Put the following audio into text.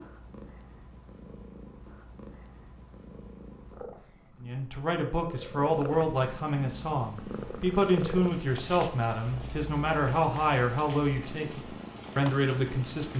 To write a book is for all the world like humming a song. Be but in tune with yourself, madam, 'tis no matter how high or how low you take it. Render it of the consistent